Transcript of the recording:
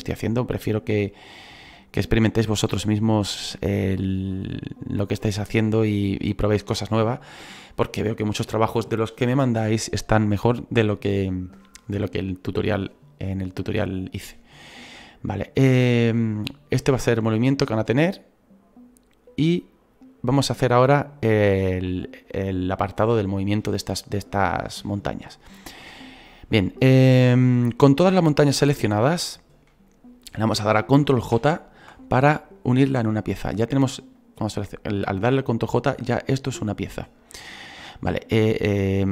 estoy haciendo. Prefiero que experimentéis vosotros mismos lo que estáis haciendo y probéis cosas nuevas, porque veo que muchos trabajos de los que me mandáis están mejor de lo que en el tutorial hice. Vale, este va a ser el movimiento que van a tener y vamos a hacer ahora el apartado del movimiento de estas montañas. Bien, con todas las montañas seleccionadas le vamos a dar a Control J para unirla en una pieza. Ya tenemos, al darle Control J, ya esto es una pieza. Vale,